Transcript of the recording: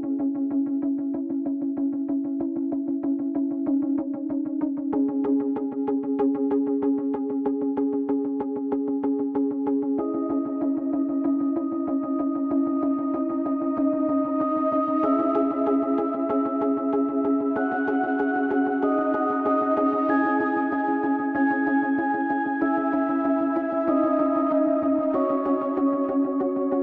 (no speech)